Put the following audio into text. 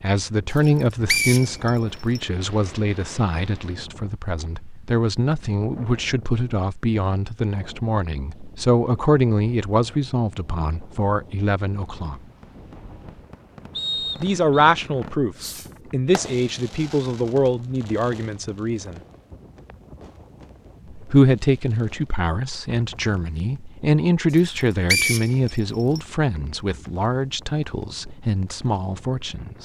As the turning of the thin scarlet breeches was laid aside, at least for the present, there was nothing which should put it off beyond the next morning, so accordingly it was resolved upon for 11 o'clock. These are rational proofs. In this age, the peoples of the world need the arguments of reason. Who had taken her to Paris and Germany, and introduced her there to many of his old friends with large titles and small fortunes.